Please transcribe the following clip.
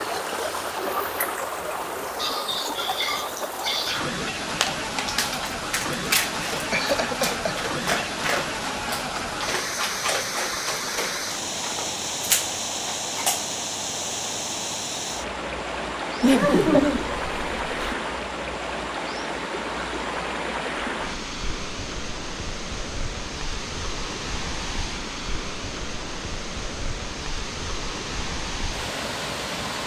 (no speech)